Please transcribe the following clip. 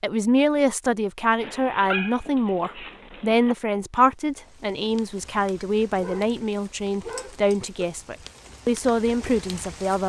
It was merely a study of character and nothing more. Then the friends parted, and Ames was carried away by the night mail train down to Guestwick. They saw the imprudence of the other.